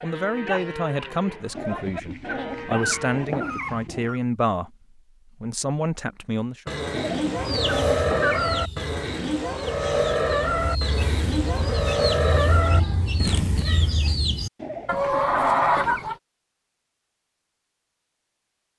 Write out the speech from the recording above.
On the very day that I had come to this conclusion, I was standing at the Criterion bar, when someone tapped me on the shoulder.